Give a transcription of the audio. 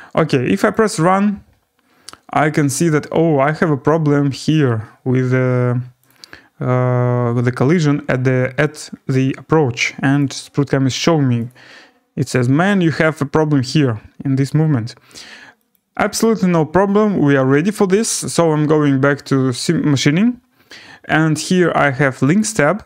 Okay, if I press run, I can see that, oh, I have a problem here with the collision at the approach, and SprutCam is showing me. It says, man, you have a problem here in this movement. Absolutely no problem, we are ready for this. So I'm going back to machining, and here I have links tab.